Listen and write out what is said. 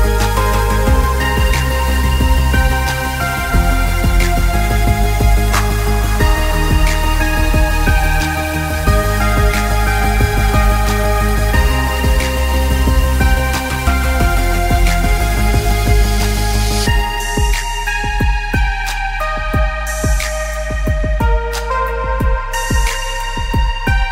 (no speech)